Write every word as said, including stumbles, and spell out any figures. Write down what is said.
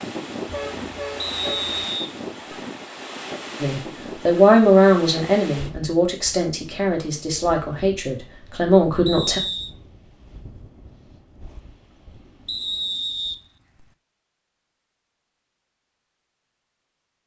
Though why Morin was an enemy, and to what extent he carried his dislike or hatred, Clement could not tell.